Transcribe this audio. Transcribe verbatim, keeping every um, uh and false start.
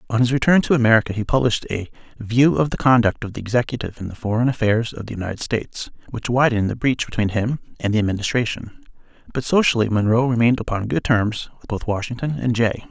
On his return to America, he published a View of the Conduct of the Executive in the Foreign Affairs of the United States, which widened the breach between him and the administration. But socially, Monroe remained upon good terms with both Washington and Jay.